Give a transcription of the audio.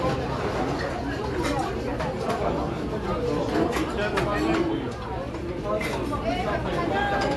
(no speech)